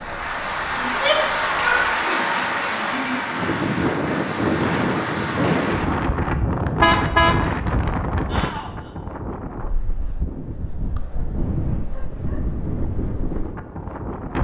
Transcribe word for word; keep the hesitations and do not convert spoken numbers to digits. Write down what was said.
(no speech)